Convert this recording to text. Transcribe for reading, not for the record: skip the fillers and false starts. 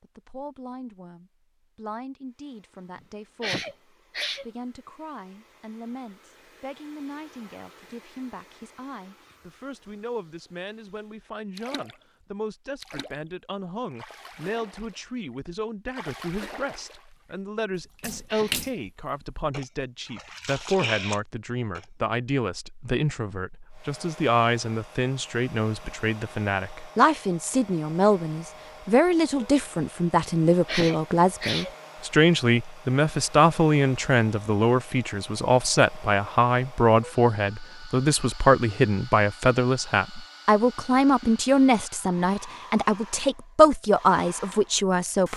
But the poor blind worm, blind indeed from that day forth, began to cry and lament, begging the nightingale to give him back his eye. The first we know of this man is when we find Jean, the most desperate bandit, unhung, nailed to a tree with his own dagger through his breast, and the letters SLK carved upon his dead cheek. That forehead marked the dreamer, the idealist, the introvert, just as the eyes and the thin, straight nose betrayed the fanatic. Life in Sydney or Melbourne is very little different from that in Liverpool or Glasgow. Strangely, the Mephistophelian trend of the lower features was offset by a high, broad forehead, though this was partly hidden by a featherless hat. I will climb up into your nest some night, and I will take both your eyes, of which you are so